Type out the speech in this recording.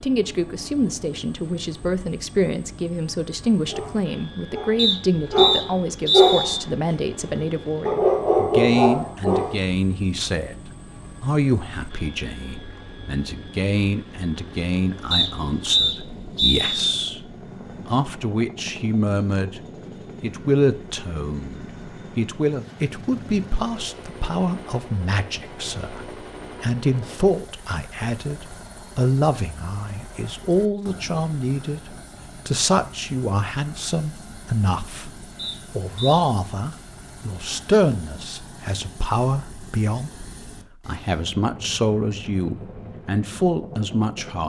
Chingachgook assumed the station to which his birth and experience gave him so distinguished a claim, with the grave dignity that always gives force to the mandates of a native warrior. Again and again he said, "Are you happy, Jane?" And again I answered, "Yes." After which he murmured, "It will atone. It would be past the power of magic, sir." And in thought I added, "A loving eye is all the charm needed. To such you are handsome enough, or rather, your sternness has a power beyond." I have as much soul as you, and full as much heart.